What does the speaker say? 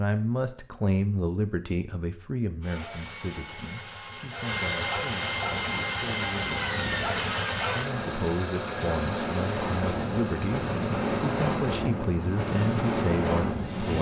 I must claim the liberty of a free American citizen. I suppose it forms no liberty to think what she pleases and to say what